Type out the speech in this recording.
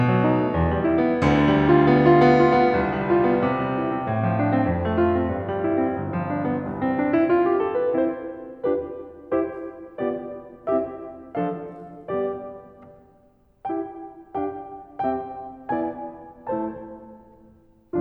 (no speech)